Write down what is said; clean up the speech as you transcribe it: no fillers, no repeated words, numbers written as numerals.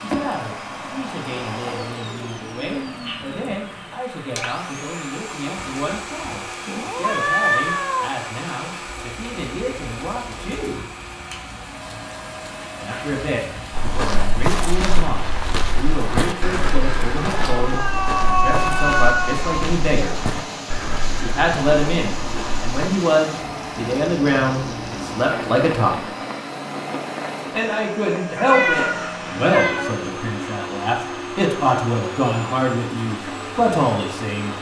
Yeah, we should gain a little bit away, but then I should get off with only looking after one side, instead of having, as now, to feed the dish and walk too. After a bit, with a great deal of wine, we will bring first finish over his clothes and dress himself up just like any beggar. We had to let him in, and when he was, he lay on the ground and slept like a top. And I couldn't help it. Well, said the prince at last, it ought to have gone hard with you, but all the same,